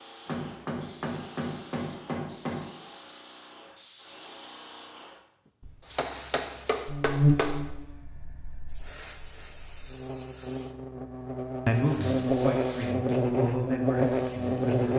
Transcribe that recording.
I moved away from